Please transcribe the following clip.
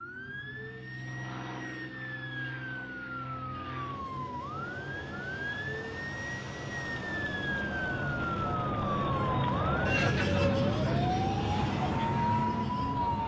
(no speech)